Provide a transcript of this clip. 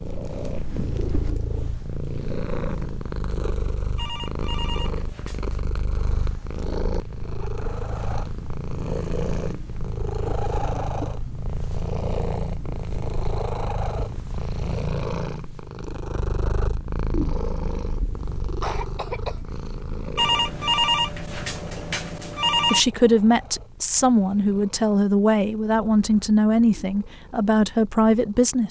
If she could have met someone who would tell her the way without wanting to know anything about her private business.